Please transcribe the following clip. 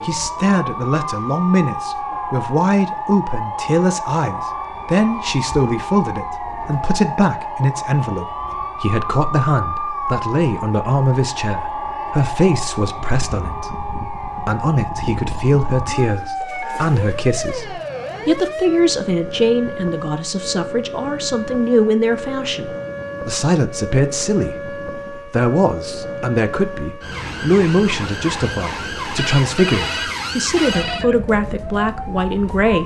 He stared at the letter long minutes with wide open, tearless eyes. Then she slowly folded it and put it back in its envelope. He had caught the hand that lay on the arm of his chair. Her face was pressed on it, and on it he could feel her tears and her kisses. Yet the figures of Aunt Jane and the Goddess of Suffrage are something new in their fashion. The silence appeared silly. There was, and there could be, no emotion to justify, to transfigure it. Consider the photographic black, white, and gray